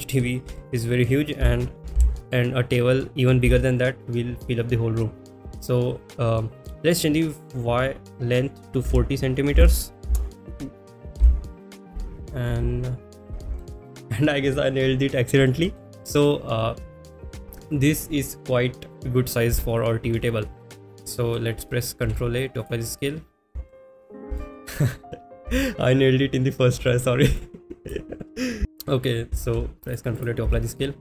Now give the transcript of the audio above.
TV is very huge, and a table even bigger than that will fill up the whole room. So let's change the Y length to 40 centimeters, and I guess I nailed it accidentally. So this is quite a good size for our TV table. So let's press Ctrl A to apply the scale. I nailed it in the first try, sorry. Okay, so press Ctrl A to apply the scale.